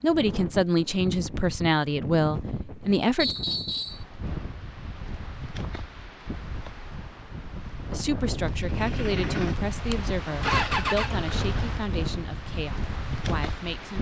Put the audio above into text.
Nobody can suddenly change his personality at will, and the effort a superstructure calculated to impress the observer is built on a shaky foundation of chaos. Why it makes him